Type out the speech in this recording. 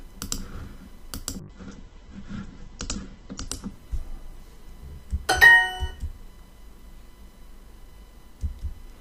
(no speech)